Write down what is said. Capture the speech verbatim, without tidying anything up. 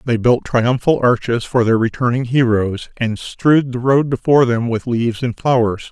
They built triumphal arches for their returning heroes and strewed the road before them with leaves and flowers.